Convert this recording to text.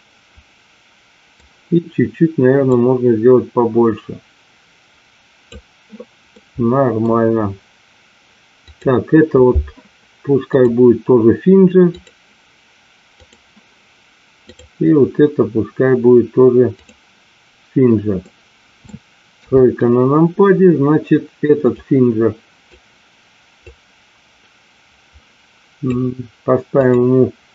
И чуть-чуть, наверное, можно сделать побольше. Нормально. Так, это вот пускай будет тоже Финджи. И вот это пускай будет тоже Финджи. Тройка на нампаде, значит этот Финджи. Поставим ему